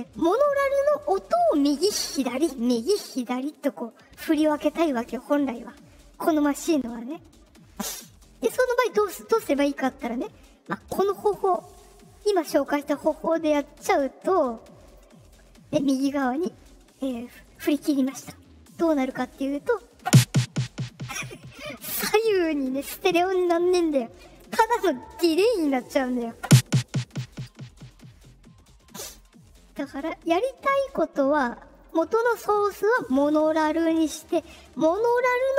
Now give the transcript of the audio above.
モノラルの音を右左右左とこう振り分けたいわけよ、本来はこのマシンのはね。でその場合どうすればいいかって言ったらね、この方法、今紹介した方法でやっちゃうと、で右側に、振り切りました。どうなるかっていうと左右にねステレオになんねえんだよ。ただのディレイになっちゃうんだよ。だからやりたいことは元のソースはモノラルにして、モノラル